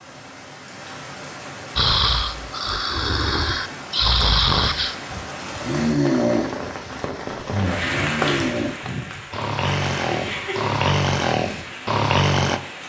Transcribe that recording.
(no speech)